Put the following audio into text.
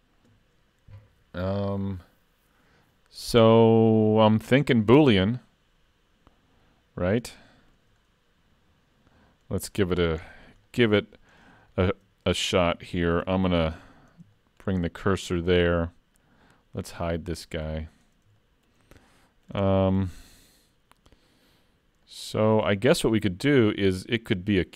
So I'm thinking Boolean, right? Let's give it a shot here. I'm gonna bring the cursor there. Let's hide this guy. So I guess what we could do is it could be a